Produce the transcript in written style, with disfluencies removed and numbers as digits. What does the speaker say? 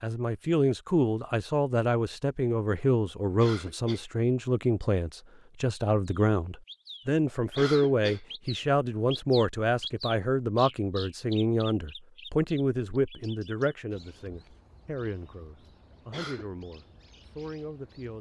As my feelings cooled, I saw that I was stepping over hills or rows of some strange-looking plants just out of the ground. Then, from further away, he shouted once more to ask if I heard the mockingbird singing yonder, pointing with his whip in the direction of the singer. Carrion crows, 100 or more, soaring over the fields.